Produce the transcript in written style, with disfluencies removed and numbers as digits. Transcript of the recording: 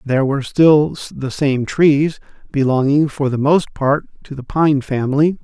There were still the same trees, belonging for the most part to the pine family,